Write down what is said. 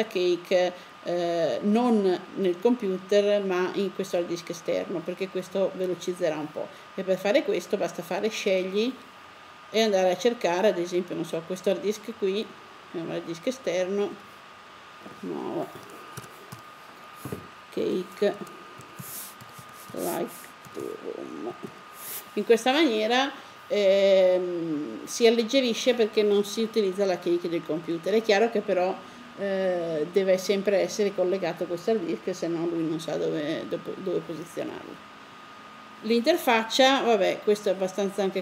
cake non nel computer ma in questo hard disk esterno, perché questo velocizzerà un po', e per fare questo basta fare scegli e andare a cercare, ad esempio, non so, questo hard disk qui è un hard disk esterno, nuovo cake Lightroom. In questa maniera si alleggerisce perché non si utilizza la cake del computer. È chiaro che però deve sempre essere collegato questo hard disk, se no lui non sa dove posizionarlo. L'interfaccia, vabbè, questo è abbastanza anche